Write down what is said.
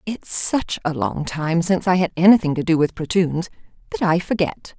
It's such a long time since I had anything to do with platoons that I forget.